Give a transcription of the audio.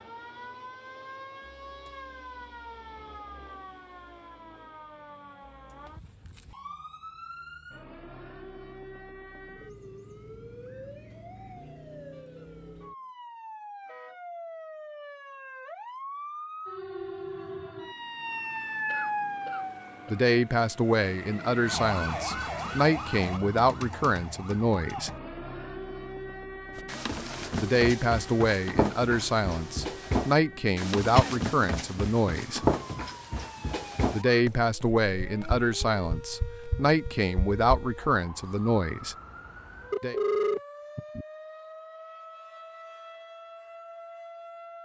The day passed away in utter silence. Night came without recurrence of the noise. The day passed away in utter silence. Night came without recurrence of the noise. The day passed away in utter silence. Night came without recurrence of the noise.